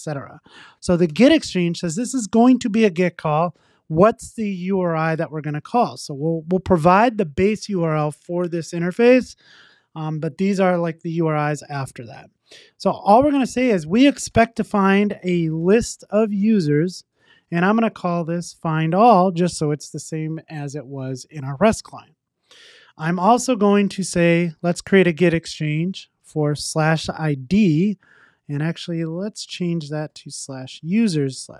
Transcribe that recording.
etc. So the GET exchange says this is going to be a GET call. What's the URI that we're going to call? So we'll provide the base URL for this interface, but these are like the URIs after that. So all we're going to say is we expect to find a list of users, and I'm going to call this find all just so it's the same as it was in our REST client. I'm also going to say, let's create a GET exchange for /ID, and actually let's change that to /users/.